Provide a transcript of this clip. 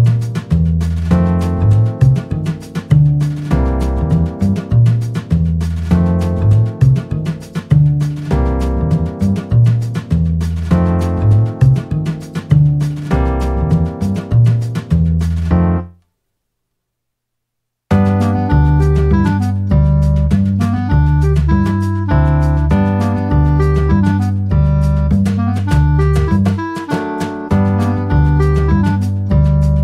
(no speech)